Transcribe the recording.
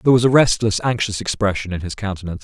There was a restless, anxious expression in his countenance.